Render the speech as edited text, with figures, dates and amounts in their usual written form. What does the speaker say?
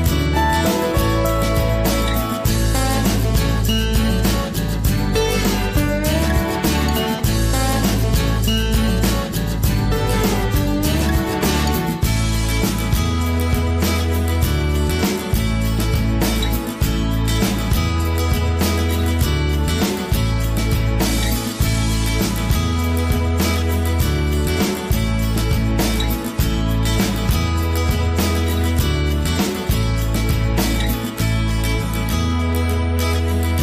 (no speech)